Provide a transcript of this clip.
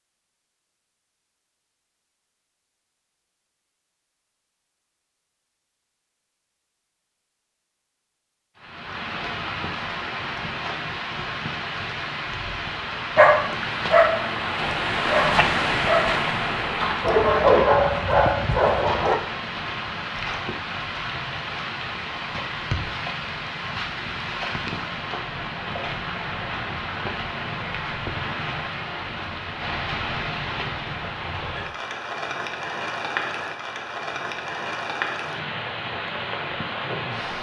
(no speech)